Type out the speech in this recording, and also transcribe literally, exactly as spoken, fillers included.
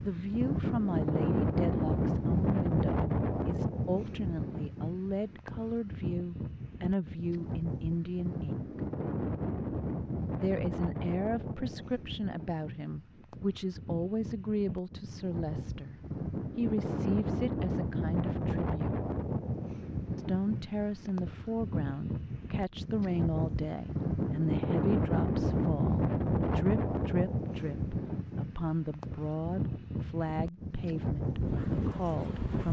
The view from my Lady Dedlock's own window is alternately a lead-colored view and a view in Indian ink. There is an air of prescription about him which is always agreeable to Sir Leicester. He receives it as a kind of tribute. Stone Terrace in the foreground catch the rain all day, and the heavy drops fall, drip, drip, drip, upon the broad flagged pavement called from